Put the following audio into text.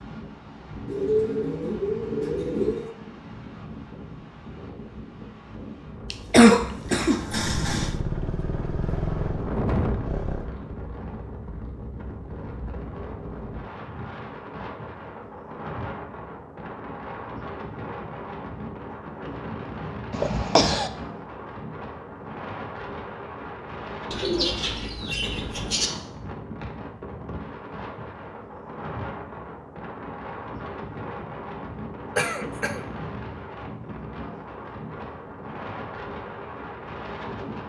(no speech)